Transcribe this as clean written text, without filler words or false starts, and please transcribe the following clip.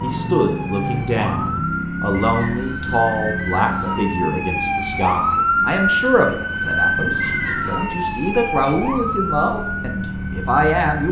He stood looking down, a lonely, tall, black figure against the sky. "I am sure of it," said Athos. "Don't you see that Raoul is in love? And if I am,